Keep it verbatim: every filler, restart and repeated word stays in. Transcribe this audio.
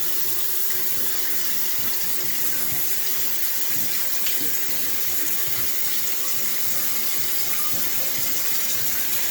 (no speech)